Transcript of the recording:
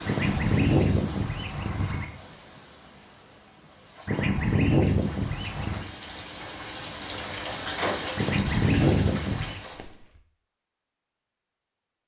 (no speech)